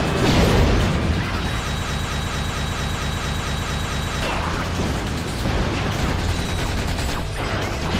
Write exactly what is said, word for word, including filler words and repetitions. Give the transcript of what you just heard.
(no speech)